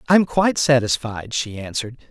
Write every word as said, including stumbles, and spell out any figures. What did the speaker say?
"I'm quite satisfied," she answered.